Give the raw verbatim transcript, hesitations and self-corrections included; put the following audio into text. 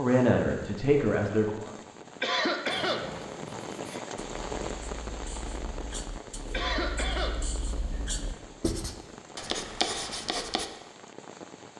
ran at her to take her as their...